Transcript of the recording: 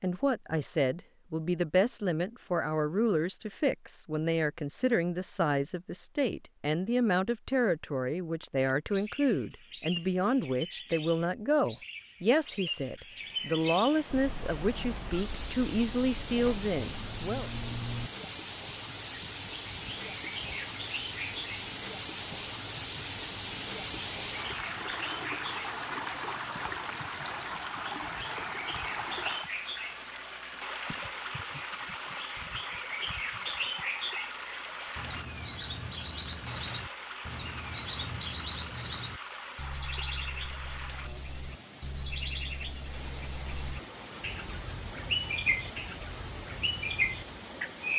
And what, I said, will be the best limit for our rulers to fix when they are considering the size of the state and the amount of territory which they are to include, and beyond which they will not go? Yes, he said, the lawlessness of which you speak too easily steals in. Well,